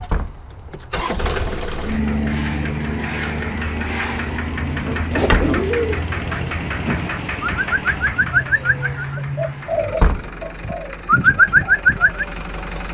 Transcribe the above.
(no speech)